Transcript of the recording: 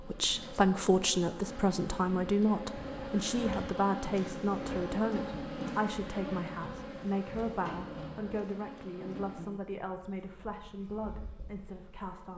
which, thank fortune, at this present time I do not, and she had the bad taste not to return it. I should take my hat, make her a bow, and go directly and love somebody else made of flesh and blood, instead of cast